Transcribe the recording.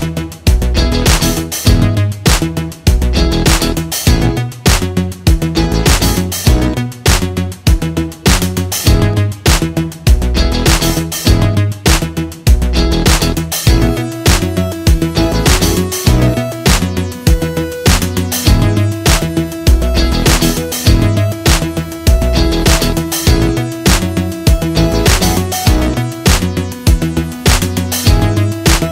(no speech)